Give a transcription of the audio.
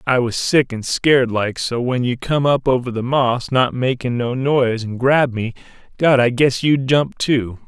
I was sick and scared like, so when you come up over the moss, not making no noise, and grab me, God, I guess you'd jump too.